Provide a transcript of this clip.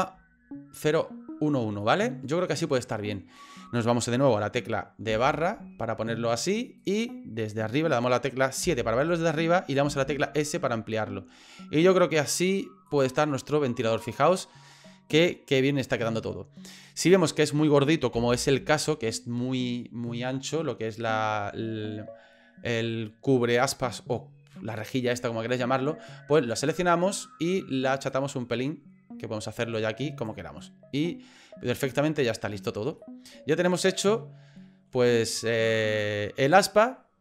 011, ¿vale? Yo creo que así puede estar bien. Nos vamos de nuevo a la tecla de barra para ponerlo así y desde arriba le damos la tecla 7 para verlo desde arriba y le damos a la tecla S para ampliarlo. Y yo creo que así puede estar nuestro ventilador. Fijaos que bien está quedando todo. Si vemos que es muy gordito, como es el caso, que es muy ancho, lo que es el cubre aspas o la rejilla esta, como queráis llamarlo, pues la seleccionamos y la achatamos un pelín, que podemos hacerlo ya aquí como queramos. Y perfectamente ya está listo todo. Ya tenemos hecho pues el aspa